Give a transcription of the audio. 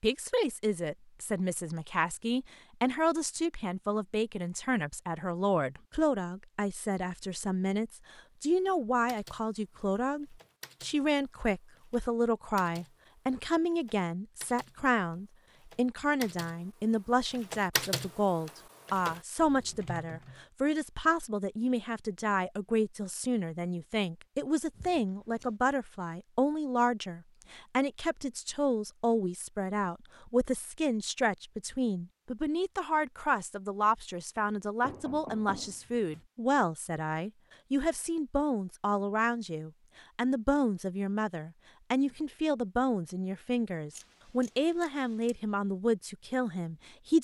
"Pig's face, is it?" said Mrs. McCaskey, and hurled a stewpan full of bacon and turnips at her lord. "Clodagh," I said after some minutes, "do you know why I called you Clodagh?" She ran quick, with a little cry, and coming again, sat crowned, incarnadine, in the blushing depths of the gold. "Ah, so much the better, for it is possible that you may have to die a great deal sooner than you think." It was a thing like a butterfly, only larger, and it kept its toes always spread out, with the skin stretched between. But beneath the hard crust of the lobsters found a delectable and luscious food. "Well," said I, "you have seen bones all around you, and the bones of your mother, and you can feel the bones in your fingers. When Abraham laid him on the wood to kill him, he